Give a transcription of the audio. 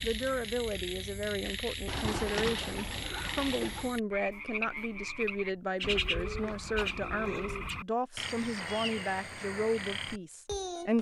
The durability is a very important consideration. Crumbled cornbread cannot be distributed by bakers nor served to armies. Doffs from his brawny back the robe of peace, and